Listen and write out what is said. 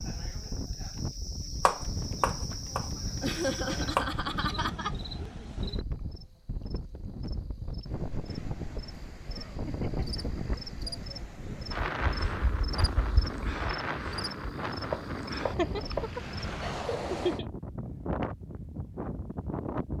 (no speech)